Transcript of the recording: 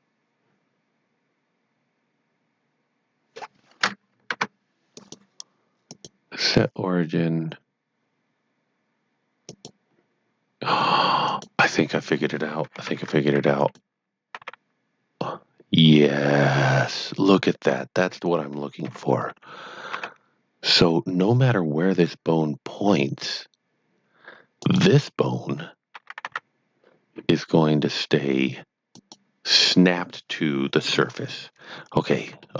Set origin. I think I figured it out. Yes, look at that. That's what I'm looking for. So no matter where this bone points, this bone is going to stay snapped to the surface. Okay,